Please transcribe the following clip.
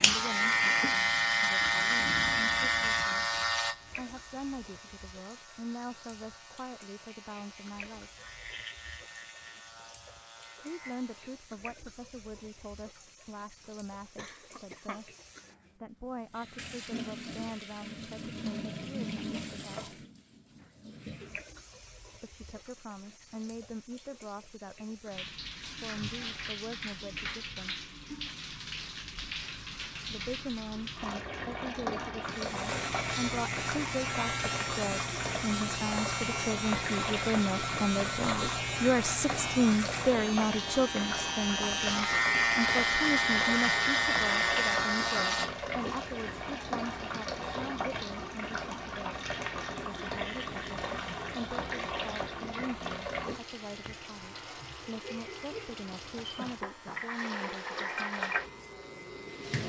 Good morning, everyone. I'm Pauline, and truth be said, I have done my duty to the world and now shall rest quietly for the balance of my life. "Please learn the truth of what Professor Woodley told us last Philomathus," said Phil. "That boy ought to sleep with a rope band around his head between his ears when he goes to bed." But she kept her promise, and made them eat their broth without any bread, for indeed there was no bread to give them. The baker man came every day to the tea house, and brought 2 great baskets of bread in his arms for the children to eat with their milk and their bread. "You are 16 very naughty children," exclaimed the old woman, "and for punishment you must eat your broth without any bread, and afterwards each one shall have a sound whipping when he is sent to bed." So she hired a shepherd, and built what is called a lean-to at the right of her cottage, making it just big enough to accommodate the 4 members of her family.